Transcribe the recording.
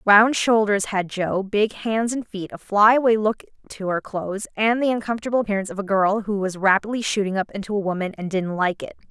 Round shoulders had Joe, big hands and feet, a flyaway look to her clothes, and the uncomfortable appearance of a girl who was rapidly shooting up into a woman and didn't like it.